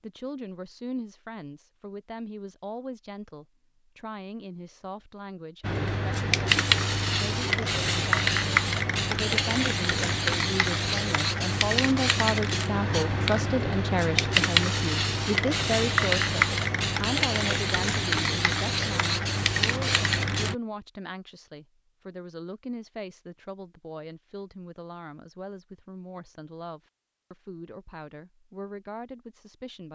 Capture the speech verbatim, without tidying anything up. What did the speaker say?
The children were soon his friends, for with them he was always gentle, trying in his soft language and expressive tones to make his sisters happy. So they defended themselves their ruder playmates, and following their father's example, trusted and cherished the home of youth. With this very short clip, Aunt Eleanor began to read in her best manner the story of Reuben watched him anxiously, for there was a look in his face that troubled the boy and filled him with alarm as well as with remorse and love. Food or powder were regarded with suspicion by